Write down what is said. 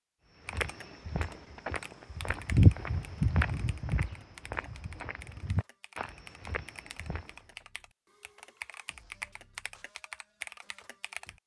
(no speech)